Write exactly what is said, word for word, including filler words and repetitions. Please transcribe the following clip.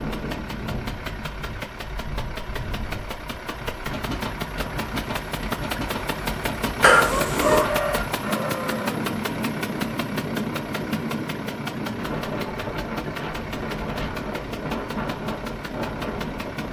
(no speech)